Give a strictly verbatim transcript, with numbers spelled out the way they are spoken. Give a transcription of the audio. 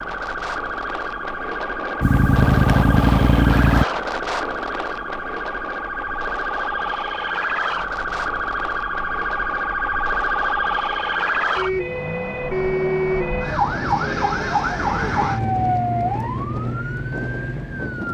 (no speech)